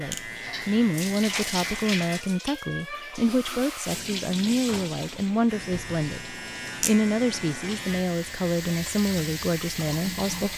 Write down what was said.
namely one of the tropical American Theclae, in which both sexes are nearly alike and wonderfully splendid. In another species, the male is colored in a similarly gorgeous manner, whilst the